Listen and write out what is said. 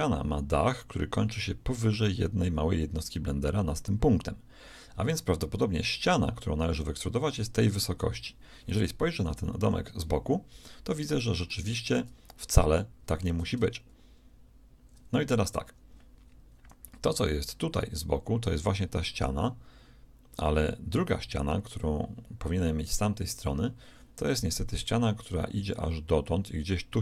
Ściana ma dach, który kończy się powyżej jednej małej jednostki blendera nad tym punktem. A więc prawdopodobnie ściana, którą należy wyekstrudować, jest tej wysokości. Jeżeli spojrzę na ten domek z boku, to widzę, że rzeczywiście wcale tak nie musi być. No i teraz tak. To, co jest tutaj z boku, to jest właśnie ta ściana, ale druga ściana, którą powinienem mieć z tamtej strony, to jest niestety ściana, która idzie aż dotąd i gdzieś tu